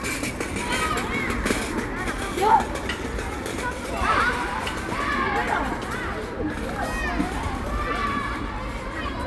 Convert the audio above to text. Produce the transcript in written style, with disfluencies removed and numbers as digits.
(no speech)